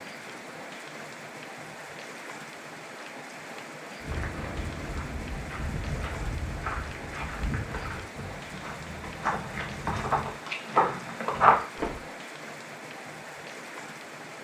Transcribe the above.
(no speech)